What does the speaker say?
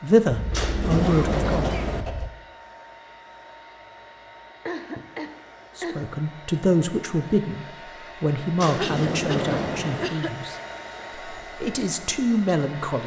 Thither our word of God, spoken to those which were bidden when he marked how he chose out chief leaders. It is too melancholy